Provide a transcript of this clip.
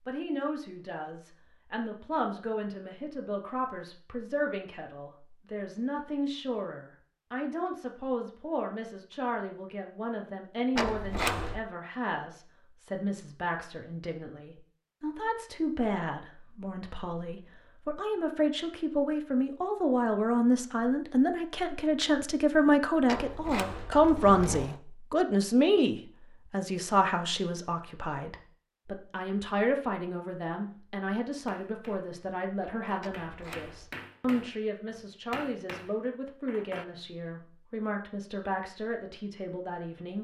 but he knows who does, and the plums go into Mehitabel Cropper's preserving kettle. There's nothing surer. I don't suppose poor Mrs. Charlie will get one of them any more than she ever has, said Mrs. Baxter indignantly. Now that's too bad, mourned Polly, for I am afraid she'll keep away from me all the while we're on this island, and then I can't get a chance to give her my kodak at all. Come, Phronsie. Goodness me! As you saw how she was occupied. But I am tired of fighting over them, and I had decided before this that I'd let her have them after this. The plum tree of Mrs. Charlie's is loaded with fruit again this year, remarked Mr. Baxter at the tea table that evening.